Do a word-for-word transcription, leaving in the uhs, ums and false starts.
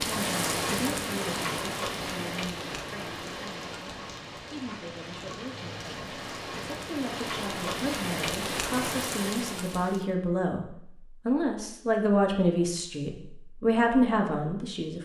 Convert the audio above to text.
Costs us the use of the body here below, unless, like the watchman of East Street, we happen to have on the shoes of